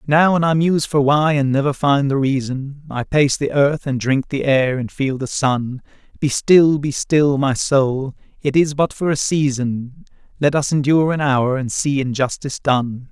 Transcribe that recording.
Now when I muse for why and never find the reason, I pace the earth and drink the air and feel the sun. Be still, my soul, it is but for a season. Let us endure an hour and see injustice done.